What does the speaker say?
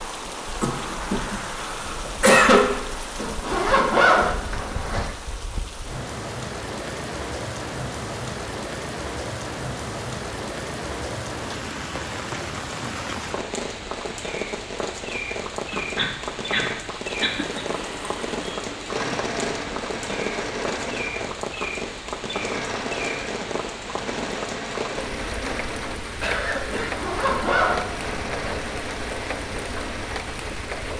(no speech)